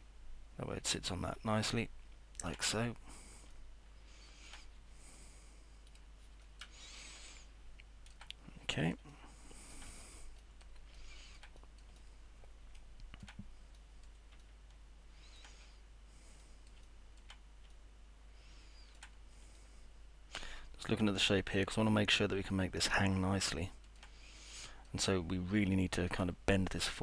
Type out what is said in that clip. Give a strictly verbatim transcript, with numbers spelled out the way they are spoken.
That way it sits on that nicely, like so. Okay. Just looking at the shape here because I want to make sure that we can make this hang nicely. And so we really need to kind of bend this forward.